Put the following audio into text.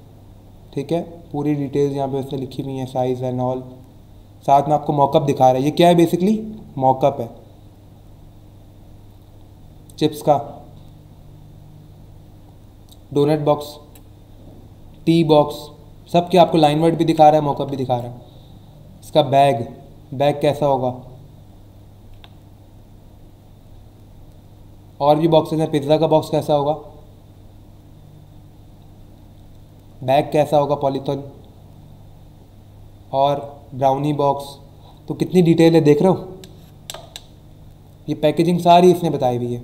ठीक है, पूरी डिटेल्स यहाँ पे उसने लिखी हुई है, साइज़ एंड ऑल। साथ में आपको मॉकअप दिखा रहा है। ये क्या है? बेसिकली मॉकअप है चिप्स का। डोनट बॉक्स, टी बॉक्स, सब के आपको लाइन वर्ड भी दिखा रहा है, मॉकअप भी दिखा रहा है। इसका बैग कैसा होगा। और भी बॉक्सेस हैं। पिज़्ज़ा का बॉक्स कैसा होगा, बैग कैसा होगा, पॉलीथीन, और ब्राउनी बॉक्स। तो कितनी डिटेल है, देख रहे हो? ये पैकेजिंग सारी इसने बताई हुई है।